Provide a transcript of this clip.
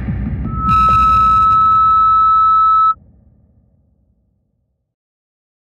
(no speech)